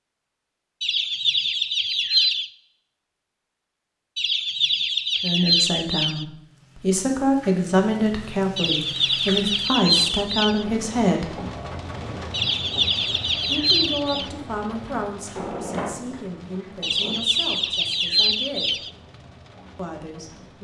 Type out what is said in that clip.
Turn upside down. Issachar examined it carefully, and his eyes stuck out of his head. You can go up to Farmer Brown's house and see him in person yourself, just as I did. Brothers,